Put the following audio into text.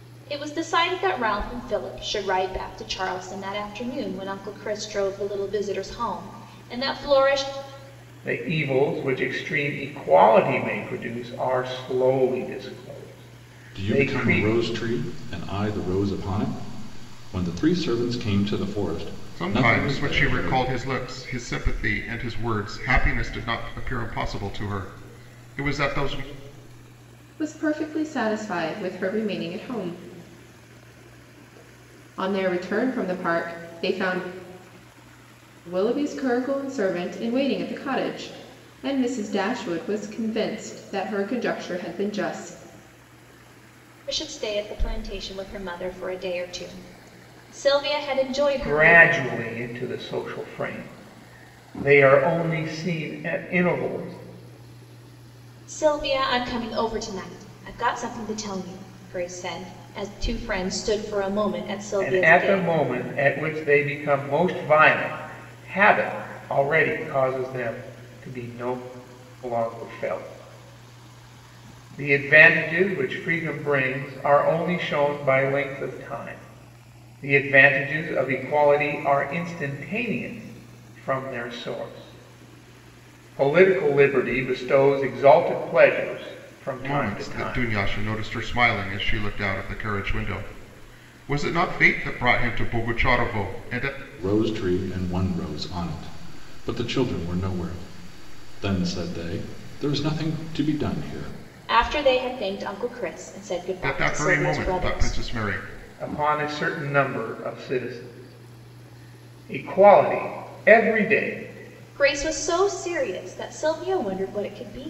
It was decided that Ralph and Philip should ride back to Charleston that afternoon when Uncle Chris drove the little visitors home, and that Flora... The evils which extreme equality may produce are slowly disclosed. Do you become a rose tree, and I the rose upon it? When the three servants came to the forest... Sometimes, when she recalled his lips, his sympathy, and his words, happiness did not appear impossible to her. It was that those... was perfectly satisfied with her remaining at home. On their return from the park, they found Willoughby's curricle and servant in waiting at the cottage, and Mrs. Dashwood was convinced that her conjecture had been just. She should stay at the plantation with her mother for a day or two. Sylvia had enjoyed her gradually into the social frame. They are only seen at intervals. Sylvia, I'm coming over tonight. I've got something to tell you, Grace said, as the two friends stood for a moment at Sylvia's gate. And at the moment at which they become most violent, habit already causes them to be no longer felt. The advantages which freedom brings are only shown by length of time. The advantages of equality are instantaneous from their source. Political liberty bestows exalted pleasures from time to time. Dunyasha noticed her smiling as she looked out at the carriage window. Was it not fate that brought him to Bogucharovo and a rose tree and one rose on it? But the children were nowhere. Then said they, there is nothing to be done here. After they had thanked Uncle Chris and said goodbye to Sylvia's brothers, Princess Mary, upon a certain number of citizens. Equality every day. Grace was so serious that Sylvia wondered what it could be.